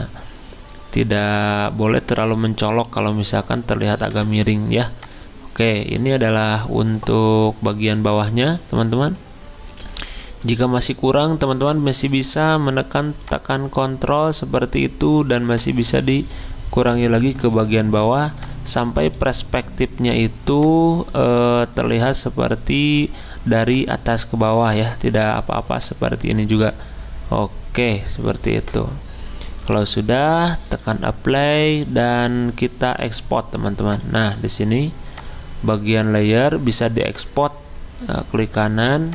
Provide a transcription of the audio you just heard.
tidak boleh terlalu mencolok kalau misalkan terlihat agak miring ya. Oke, ini adalah untuk bagian bawahnya teman-teman. Jika masih kurang, teman-teman masih bisa tekan kontrol seperti itu dan masih bisa dikurangi lagi ke bagian bawah sampai perspektifnya itu terlihat seperti dari atas ke bawah ya, tidak apa-apa seperti ini juga. Oke, seperti itu. Kalau sudah, tekan apply dan kita ekspor teman-teman. Nah, di sini bagian layer bisa diekspor, klik kanan